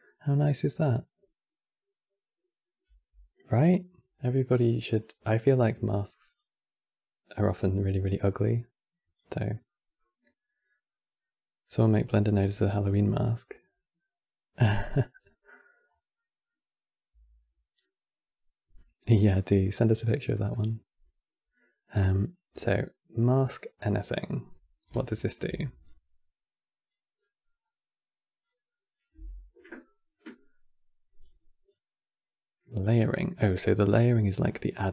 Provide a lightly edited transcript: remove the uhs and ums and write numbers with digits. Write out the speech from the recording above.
How nice is that? Right? Everybody should... I feel like masks are often really, really ugly. So, someone make Blender notice a Halloween mask. Yeah, do send us a picture of that one. So, mask anything. What does this do? Layering. Oh, so the layering is like the add